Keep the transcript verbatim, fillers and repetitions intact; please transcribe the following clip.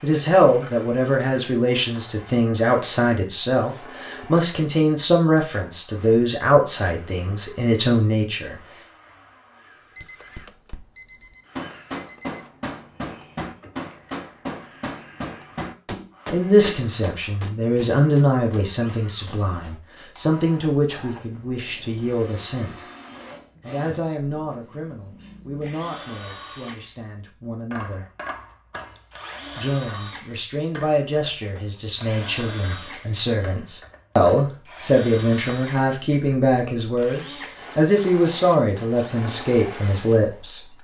It is held that whatever has relations to things outside itself must contain some reference to those outside things in its own nature. In this conception, there is undeniably something sublime, something to which we could wish to yield assent. And as I am not a criminal, we were not made to understand one another. Joan restrained by a gesture his dismayed children and servants. "Well," said the adventurer, half keeping back his words, as if he was sorry to let them escape from his lips.